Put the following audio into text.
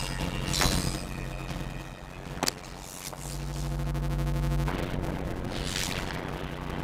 (no speech)